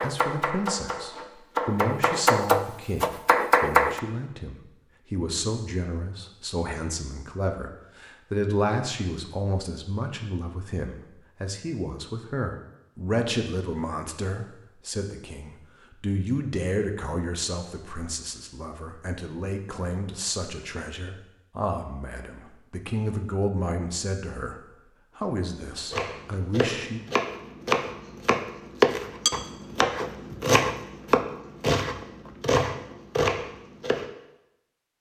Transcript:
As for the princess, the more she saw of the king, the more she liked him. He was so generous, so handsome and clever, that at last she was almost as much in love with him as he was with her. "Wretched little monster," said the king, "do you dare to call yourself the princess's lover, and to lay claim to such a treasure?" "Ah, madam," the king of the gold mine said to her, "how is this? I wish you..."